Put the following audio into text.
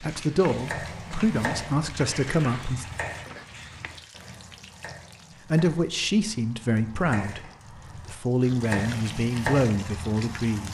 At the door, Prudence asked us to come up, and of which she seemed very proud. The falling rain was being blown before the breeze.